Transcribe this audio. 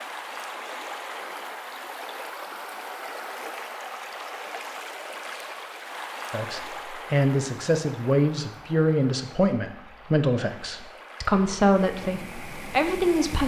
And the successive waves of fury and disappointment, mental effects. Comme ça, on a fait. Everything is